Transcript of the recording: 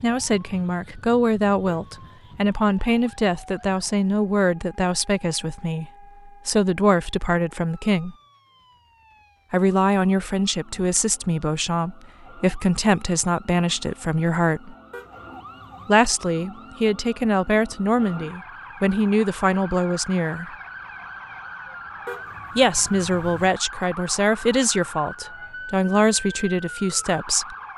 Now said King Mark, Go where thou wilt, and upon pain of death that thou say no word that thou spakest with me. So the dwarf departed from the king. I rely on your friendship to assist me, Beauchamp, if contempt has not banished it from your heart. Lastly, he had taken Albert to Normandy, when he knew the final blow was near. Yes, miserable wretch, cried Morcerf, it is your fault. Danglars retreated a few steps.